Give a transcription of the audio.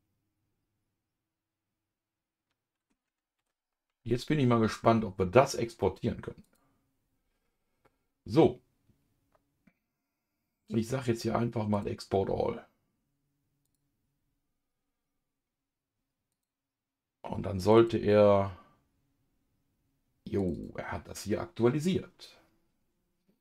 Jetzt bin ich mal gespannt, ob wir das exportieren können. So. Ich sage jetzt hier einfach mal Export All. Und dann sollte er... Jo, er hat das hier aktualisiert.